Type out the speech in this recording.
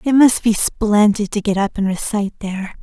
It must be splendid to get up and recite there.